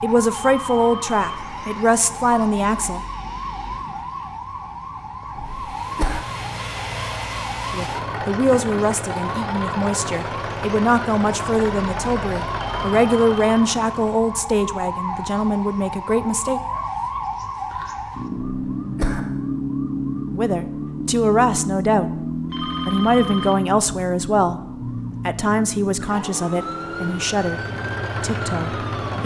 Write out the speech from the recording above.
It was a frightful old trap. It rests flat on the axle. The wheels were rusted and eaten with moisture. It would not go much further than the Tilbury. A regular ramshackle old stage wagon. The gentleman would make a great mistake. Whither? To Arras, no doubt. But he might have been going elsewhere as well. At times he was conscious of it, and he shuddered. Tiptoe.